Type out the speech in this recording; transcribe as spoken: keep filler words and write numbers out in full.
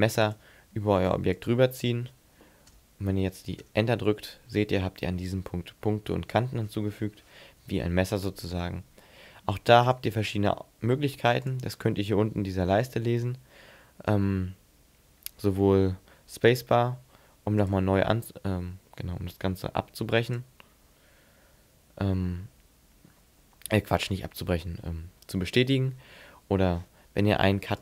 Messer über euer Objekt drüber ziehen. Und wenn ihr jetzt die Enter drückt, seht ihr, habt ihr an diesem Punkt Punkte und Kanten hinzugefügt, wie ein Messer sozusagen. Auch da habt ihr verschiedene Möglichkeiten, das könnt ihr hier unten in dieser Leiste lesen. Ähm, sowohl Spacebar, um nochmal neu an, ähm, genau, um das Ganze abzubrechen. Ähm, äh, Quatsch, nicht abzubrechen, ähm, zu bestätigen. Oder wenn ihr einen Cut